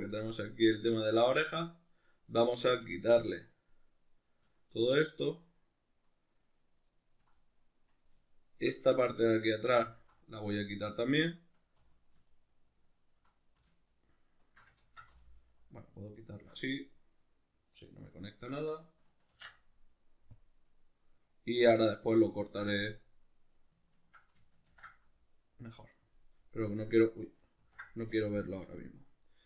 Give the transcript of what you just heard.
Tenemos aquí el tema de la oreja. Vamos a quitarle todo esto. Esta parte de aquí atrás la voy a quitar también. Bueno, puedo quitarla así. Si no me conecta nada. Y ahora después lo cortaré mejor. Pero no quiero verlo ahora mismo.